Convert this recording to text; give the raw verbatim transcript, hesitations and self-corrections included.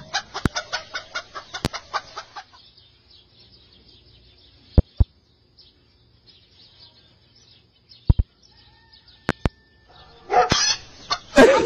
(no speech)